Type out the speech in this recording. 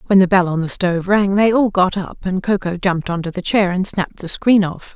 When the bell on the stove rang, they all got up and Coco jumped onto the chair and snapped the screen off.